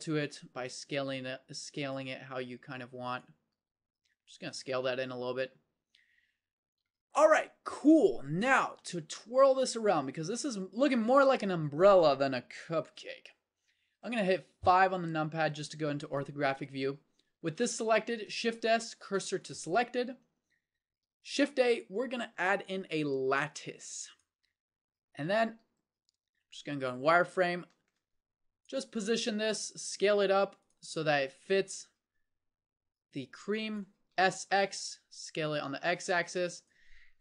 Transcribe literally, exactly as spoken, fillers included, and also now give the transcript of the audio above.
to it by scaling it, scaling it how you kind of want. Just going to scale that in a little bit. All right, cool. Now to twirl this around, because this is looking more like an umbrella than a cupcake. I'm going to hit five on the numpad just to go into orthographic view. With this selected, Shift S, cursor to selected. Shift A, we're going to add in a lattice. And then I'm just going to go in wireframe. Just position this, scale it up so that it fits the cream S X, scale it on the X axis.